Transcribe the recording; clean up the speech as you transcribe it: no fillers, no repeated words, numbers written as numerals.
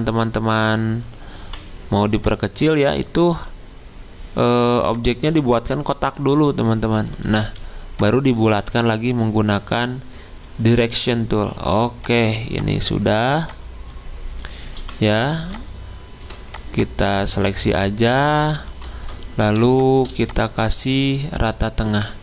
teman-teman mau diperkecil ya, itu objeknya dibuatkan kotak dulu teman-teman. Nah, baru dibulatkan lagi menggunakan direction tool. Oke, ini sudah ya. Kita seleksi aja, lalu kita kasih rata tengah.